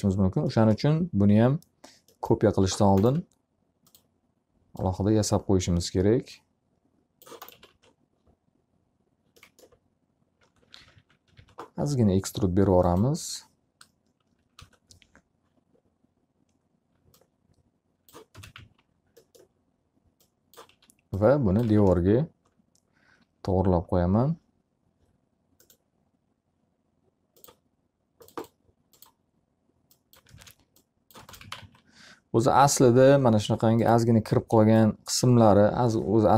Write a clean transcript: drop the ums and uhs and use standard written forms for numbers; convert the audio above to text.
mumkin. O'shaning uchun buni ham kopiya qilishdan oldin alohida yasab qo'yishimiz kerak. Ozgina ekstrud berib yuboramiz. Va buni devorga to'g'rilab qo'yaman. O'zi aslida mana shunaqangi ozgina kirib qolgan qismlari, o'zi